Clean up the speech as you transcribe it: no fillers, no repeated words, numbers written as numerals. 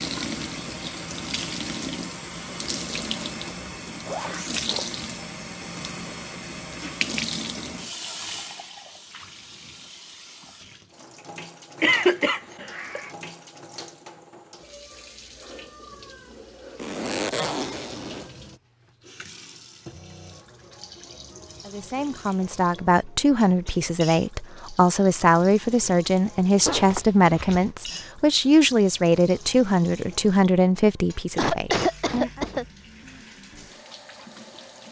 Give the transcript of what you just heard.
The same common stock about 200 pieces of 8, also his salary for the surgeon and his chest of medicaments, which usually is rated at 200 or 250 pieces of 8.